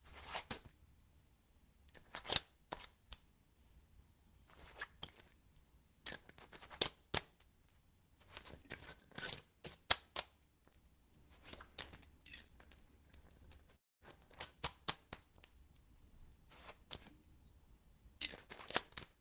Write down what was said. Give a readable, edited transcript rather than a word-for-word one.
(no speech)